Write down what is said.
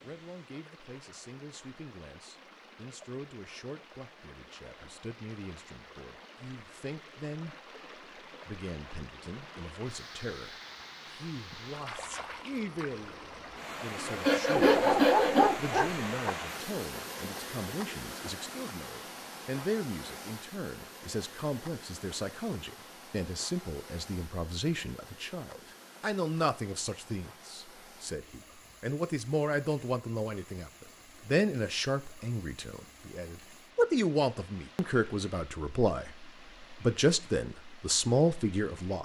Redlong gave the place a single sweeping glance, then strode to a short, black-bearded chap who stood near the instrument board. "You think, then," began Pendleton, in a voice of terror, "he was evil." In a sort of shriek, the German knowledge of tone and its combinations is extraordinary, and their music, in turn, is as complex as their psychology, and as simple as the improvisation of a child. "I know nothing of such things," said he. "And what is more, I don't want to know anything of them." Then, in a sharp, angry tone, he added, "What do you want of me?" Kirk was about to reply, but just then, the small figure of Locke